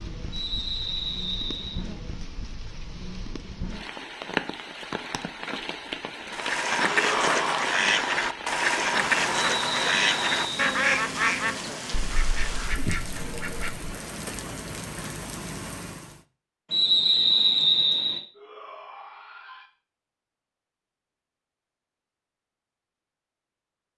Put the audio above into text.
(no speech)